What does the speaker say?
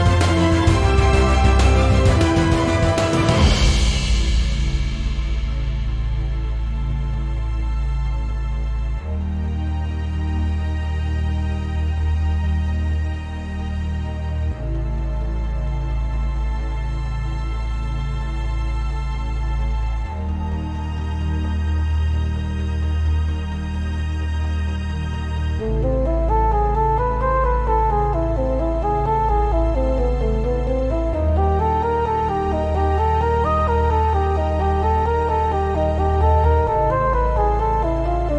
(no speech)